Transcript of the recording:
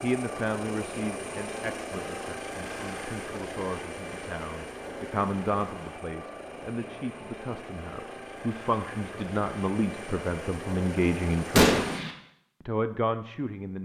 He and the family received an excellent reception from the principal authorities of the town, the commandant of the place, and the chief of the custom house, whose functions did not in the least prevent them from engaging in trade. Tito had gone shooting in the